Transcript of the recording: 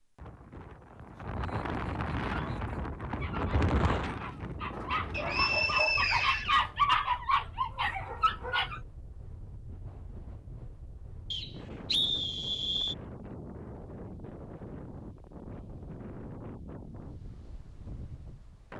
(no speech)